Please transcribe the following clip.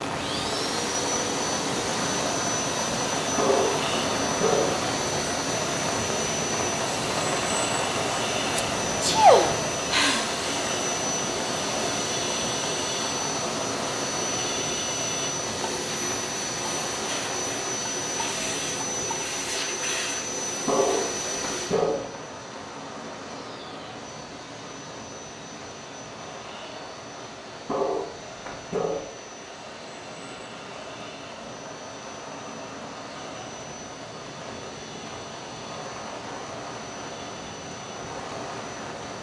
(no speech)